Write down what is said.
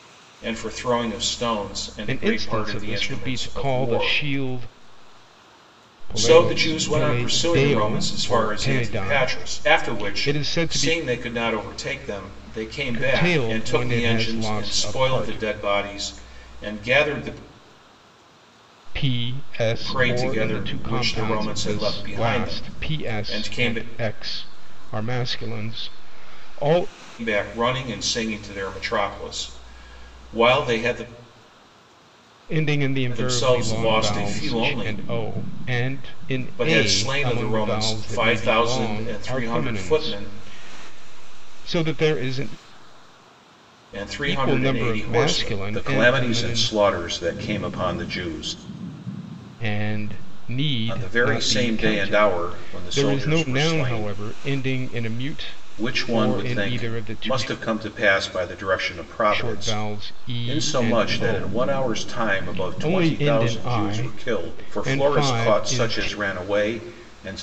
and for throwing of stones, and a great part of the instruments of war. A shield. So the Jews went on pursuing the Romans as far as Antipatris, after which, seeing they could not overtake them, they came back and took the engines and spoiled the dead bodies and gathered the prey together which the Romans had left behind them, and came X are masculines, all back running and singing to their metropolis, while they had ending in the themselves lost a few only, but had slain of the Romans 5,300 footmen, so that there is an and 380 horsemen. The calamities and slaughters that came upon the Jews, and need on the very same day and hour when the soldiers were slain. There is no noun, however, ending in a mute, which one would think must have come to pass by the direction of Providence, insomuch that in 1 hour's time above 20,000 Jews were killed, for Florus caught such as ran away, and